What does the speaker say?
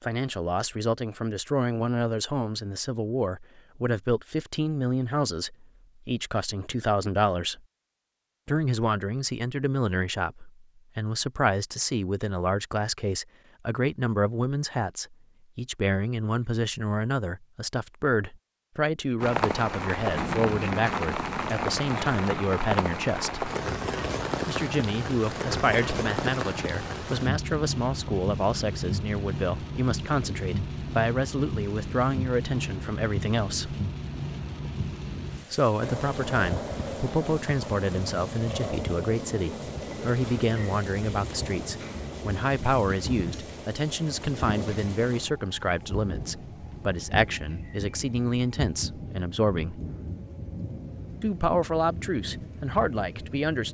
Financial loss resulting from destroying one another's homes in the Civil War would have built 15 million houses, each costing $2,000. During his wanderings he entered a millinery shop, and was surprised to see within a large glass case a great number of women's hats, each bearing in one position or another a stuffed bird. Try to rub the top of your head forward and backward at the same time that you are patting your chest. Mr. Jimmy, who aspired to the mathematical chair, was master of a small school of all sexes near Woodville. You must concentrate by resolutely withdrawing your attention from everything else. So, at the proper time, Popopo transported himself in a jiffy to a great city, where he began wandering about the streets. When high power is used, attention is confined within very circumscribed limits, but its action is exceedingly intense and absorbing. Too powerful obtruse, and hard-like to be understood.